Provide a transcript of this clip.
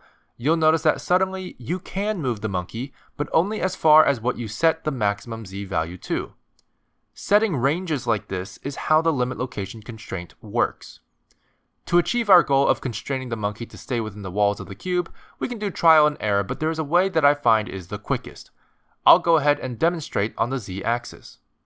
You'll notice that suddenly you can move the monkey, but only as far as what you set the maximum z value to. Setting ranges like this is how the limit location constraint works. To achieve our goal of constraining the monkey to stay within the walls of the cube, we can do trial and error, but there is a way that I find is the quickest. I'll go ahead and demonstrate on the z-axis.